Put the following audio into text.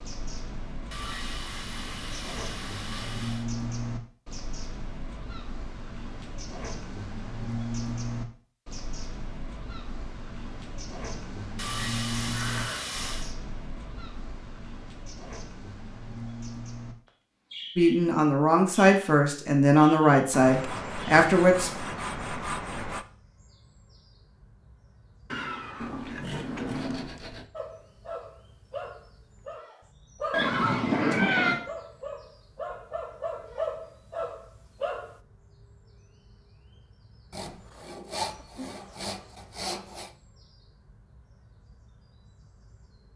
Beaten on the wrong side first and then on the right side. Afterwards,